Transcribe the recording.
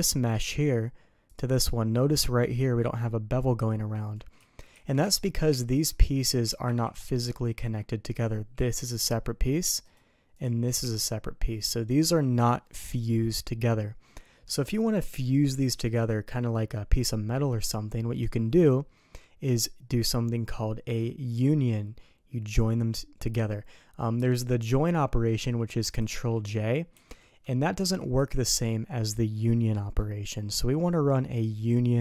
this mesh here to this one, notice right here we don't have a bevel going around. And that's because these pieces are not physically connected together. This is a separate piece, and this is a separate piece. So these are not fused together. So if you want to fuse these together, kind of like a piece of metal or something, what you can do is do something called a union. You join them together. There's the join operation, which is Control-J, and that doesn't work the same as the union operation. So we want to run a union